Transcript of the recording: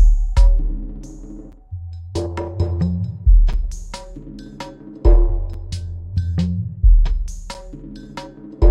(no speech)